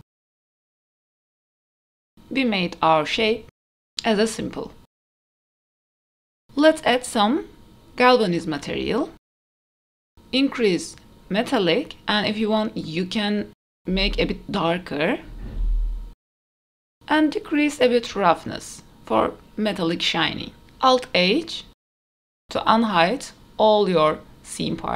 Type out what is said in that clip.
We made our shape as a simple. Let's add some galvanized material. Increase metallic, and if you want, you can make a bit darker. And decrease a bit roughness for metallic shiny. Alt-H to unhide all your seam parts.